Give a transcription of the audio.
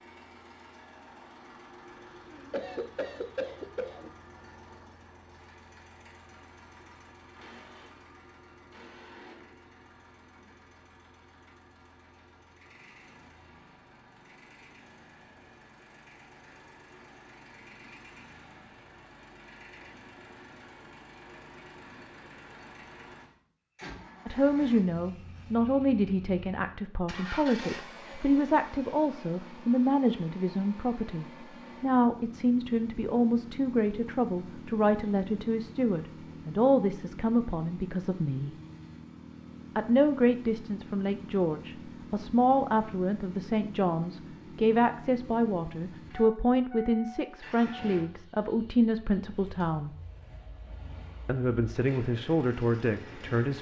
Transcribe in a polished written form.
At home, as you know, not only did he take an active part in politics, but he was active also in the management of his own property. Now it seems to him to be almost too great a trouble to write a letter to his steward, and all this has come upon him because of me. At no great distance from Lake George, a small affluent of the St. John's gave access by water to a point within 6 French leagues of Outina's principal town. The man who had been sitting with his shoulder toward Dick turned his